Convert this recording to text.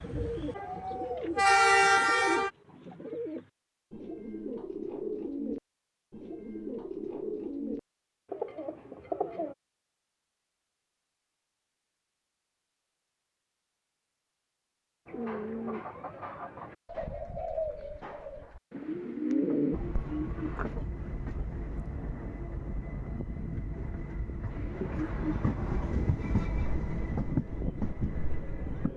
(no speech)